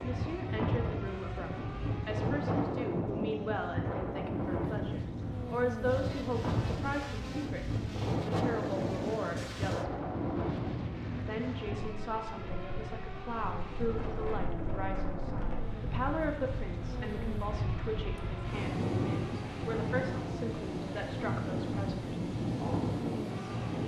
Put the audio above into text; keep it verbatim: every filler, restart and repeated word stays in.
Monsieur entered the room abruptly, as persons do who mean well and think of her pleasure, or as those who hope to surprise his secret, the terrible reward of jealousy. Then Jason saw something that was like a cloud filled with the light of the rising sun. The pallor of the prince and the convulsive twitching of his hands and limbs were the first symptoms that struck those present.